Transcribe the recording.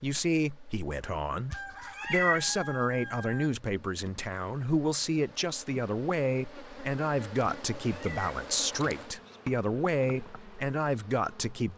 You see," he went on, "there are 7 or 8 other newspapers in town who will see it just the other way, and I've got to keep the balance straight. The other way, and I've got to keep